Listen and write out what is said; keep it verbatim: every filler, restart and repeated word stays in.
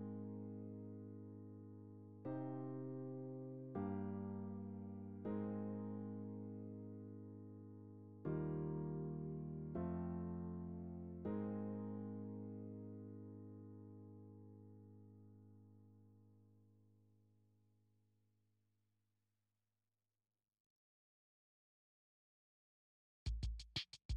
(no speech)